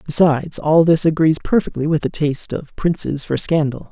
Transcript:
Besides, all this agrees perfectly with the taste of princes for scandal.